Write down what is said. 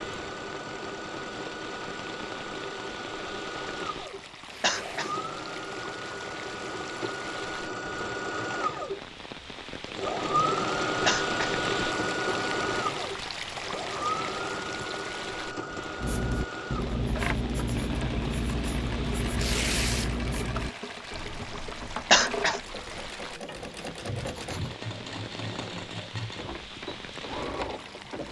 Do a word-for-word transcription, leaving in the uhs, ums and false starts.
(no speech)